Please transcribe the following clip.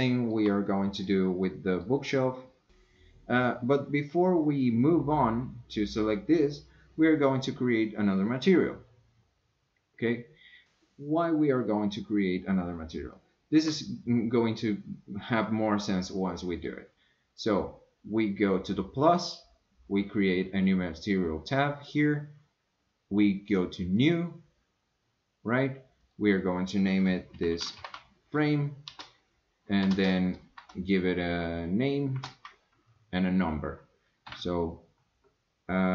thing we are going to do with the bookshelf. But before we move on to select this, we are going to create another material. Okay, why we are going to create another material? This is going to have more sense once we do it. So we go to the plus, we create a new material tab here, we go to new, right? We are going to name it this frame and then give it a name and a number. So